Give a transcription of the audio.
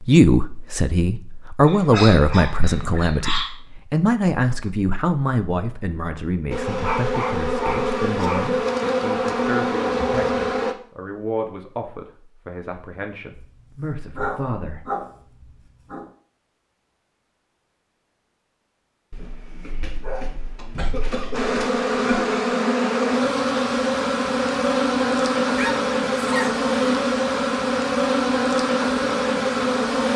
"You," said he, "are well aware of my present calamity, and might I ask of you how my wife and Marjorie Mason effected their escape from the A reward was offered for his apprehension." "Merciful Father!"